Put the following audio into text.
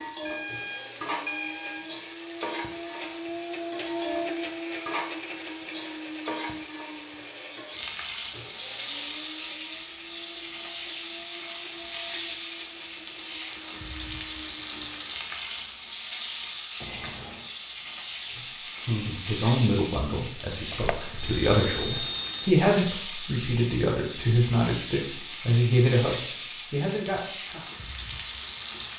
His own little bundle, as he spoke, to the other shoulder. "He hasn't," repeated the other to his knotted stick, as he gave it a hug. "He hasn't got